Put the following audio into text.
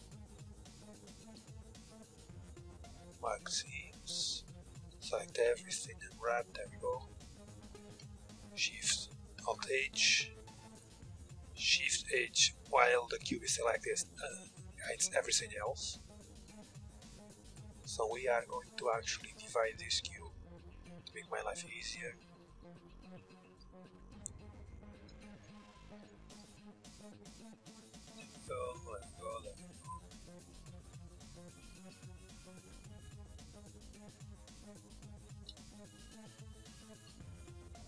magazines, select everything and wrap, there we go. Shift Alt H, Shift H while the cube is selected hides everything else. So we are going to actually divide this cube to make my life easier. Let go.